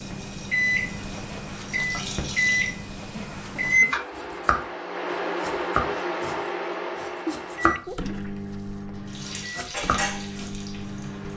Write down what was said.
(no speech)